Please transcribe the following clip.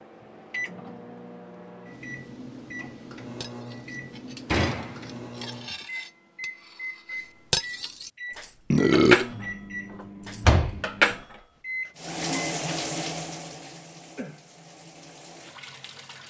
(no speech)